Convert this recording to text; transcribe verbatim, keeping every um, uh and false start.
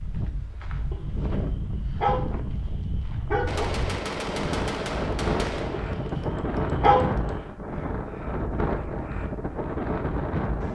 (no speech)